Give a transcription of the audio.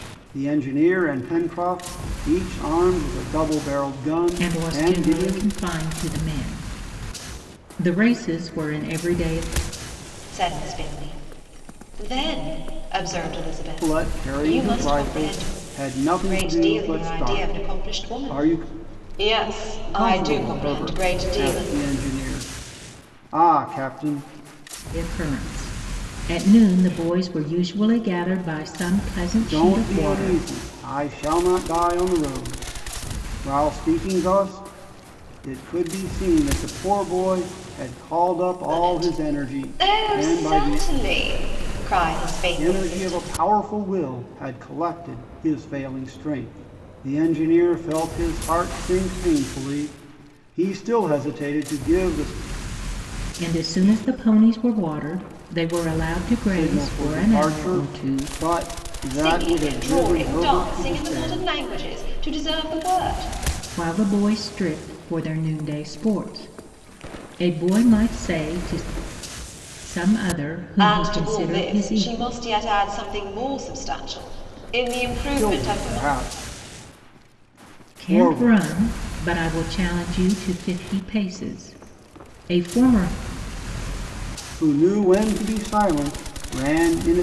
The Engineer and Pencroft, each armed with a double-barreled gun, and was generally confined to the men. The races were in every day, said Miss Bingley. Then, observed Elizabeth, you must comprehend had nothing to do but start. Idea of an accomplished woman. Are you? Yes, I do comprehend a great deal. The Engineer. Ah, Captain. The occurrence. At noon, the boys were usually gathered by some pleasant sheet of water. Don't be uneasy. I shall not die on the road. While speaking thus, it could be seen that the poor boy had called up all his energy, and by the energy of a powerful will had collected his failing strength. The Engineer felt his heart sink painfully. He still hesitated to give the... And as soon as the ponies were watered, they were allowed to graze for an hour or two. But that would have drawing, dancing in the modern languages to deserve the word. While the boys stripped for their noonday sports. A boy might say to some other who was considered his equal. She must yet add something more substantial in the improvement of the house. Can't run, but I will challenge you to 50 paces. A former who knew when to be silent ran in